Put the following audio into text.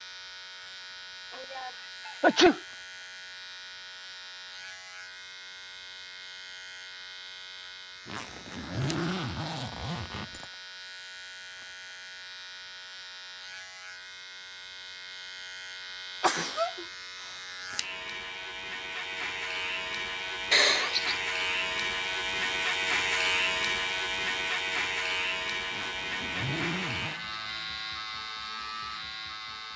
Achoo!